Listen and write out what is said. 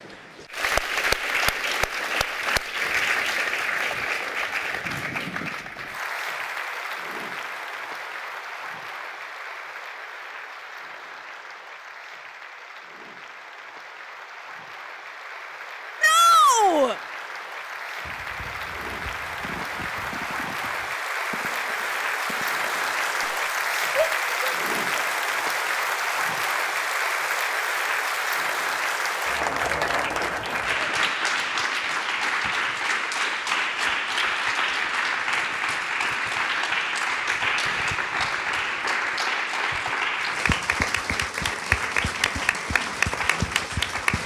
(no speech)